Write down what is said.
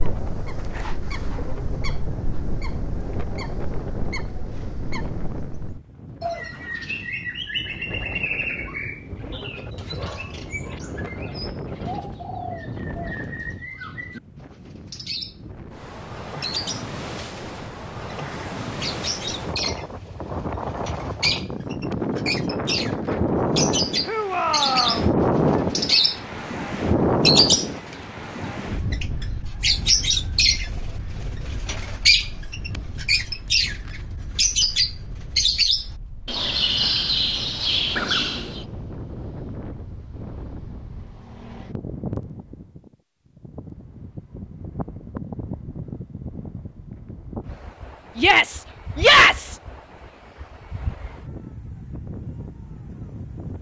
Yes! Yes!